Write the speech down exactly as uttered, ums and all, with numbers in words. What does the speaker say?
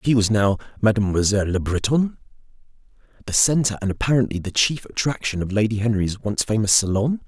He was now Mademoiselle Le Breton, the centre and apparently the chief attraction of Lady Henry's once famous salon.